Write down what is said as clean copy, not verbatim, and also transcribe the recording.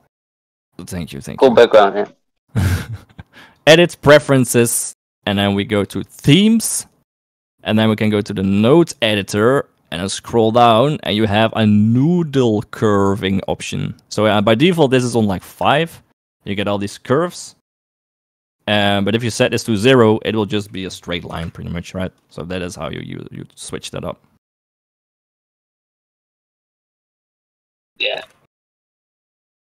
Thank you. Cool background, yeah. Edit preferences, and then we go to themes, and then we can go to the node editor and then scroll down, and you have a noodle curving option. So by default, this is on like 5. You get all these curves. But if you set this to 0, it will just be a straight line pretty much, right? So that is how you switch that up. Yeah.